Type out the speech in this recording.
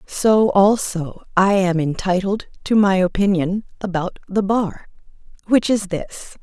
So also I am entitled to my opinion about the bar, which is this.